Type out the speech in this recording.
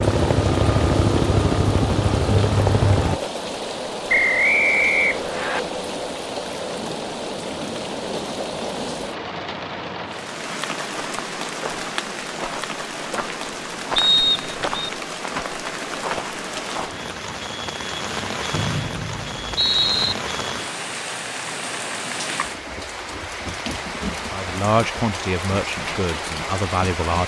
Large quantity of merchant goods and other valuable articles